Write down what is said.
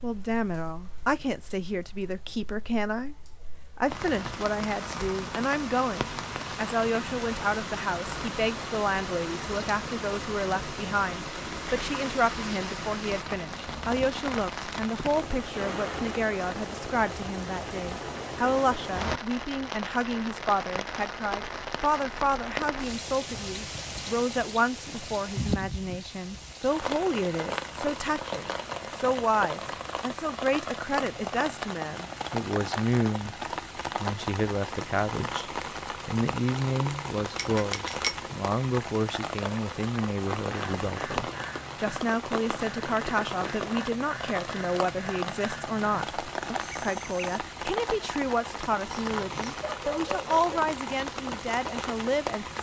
Well, damn it all, I can't stay here to be their keeper, can I? I've finished what I had to do, and I'm going." As Alyosha went out of the house, he begged the landlady to look after those who were left behind, but she interrupted him before he had finished. Alyosha looked, and the whole picture of what Knigeryov had described to him that day, how Elisha, weeping and hugging his father, had cried, "Father, father, how he insulted you," rose at once before his imagination. So holy it is, so touching, so wise, and so great a credit it does to man. It was noon when she had left the cottage, and the evening was closed long before she came within the neighborhood of Rudolpho. "Just now Kolya said to Kartashov that we did not care to know whether he exists or not," cried Kolya. "Can it be true what's taught us in religion, that we shall all rise again from the dead and shall live and